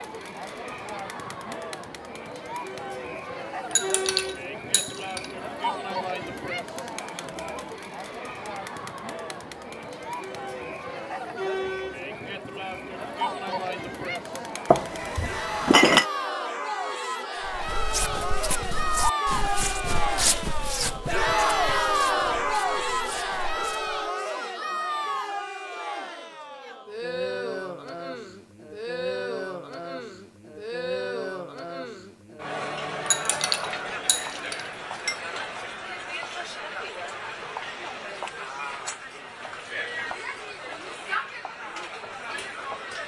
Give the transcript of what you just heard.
(no speech)